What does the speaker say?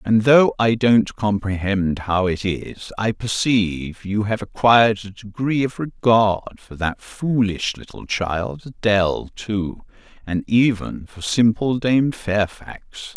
And though I don't comprehend how it is, I perceive you have acquired a degree of regard for that foolish little child, Adele, too, and even for simple Dame Fairfax.